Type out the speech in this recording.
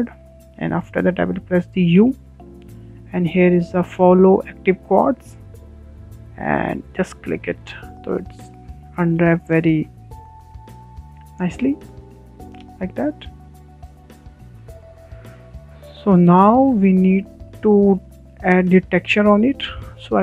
and after that I will press the U, and here is the follow active quads, and just click it. So it's unwrapped very nicely like that. So now we need to add the texture on it. So I